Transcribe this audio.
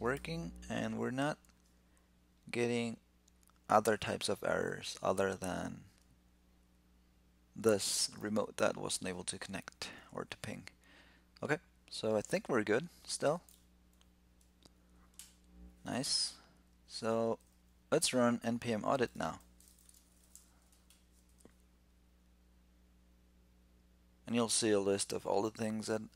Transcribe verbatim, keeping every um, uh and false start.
working, and we're not getting other types of errors other than this remote that wasn't able to connect or to ping. Okay, so I think we're good still. Nice. So let's run npm audit now. And you'll see a list of all the things that